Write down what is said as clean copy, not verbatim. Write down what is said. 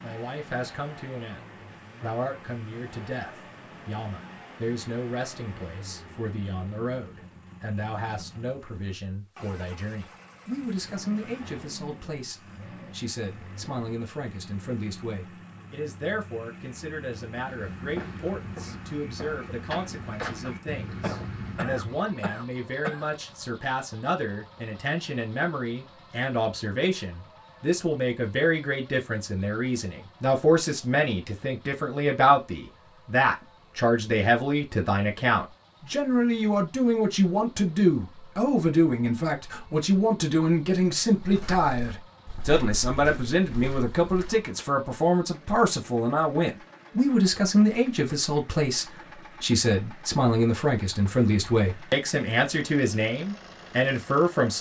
My life has come to an end. Thou art come near to death. Yama, there's no resting place for thee on the road, and thou hast no provision for thy journey. We were discussing the age of this old place, she said, smiling in the frankest and friendliest way. It is therefore considered as a matter of great importance to observe the consequences of things. And as one man may very much surpass another in attention and memory and observation, this will make a very great difference in their reasoning. Thou forcest many to think differently about thee. That charge they heavily to thine account. Generally you are doing what you want to do. Overdoing, in fact, what you want to do and getting simply tired. Suddenly somebody presented me with a couple of tickets for a performance of Parsifal, and I went. We were discussing the age of this old place, she said, smiling in the frankest and friendliest way. Makes him answer to his name and infer from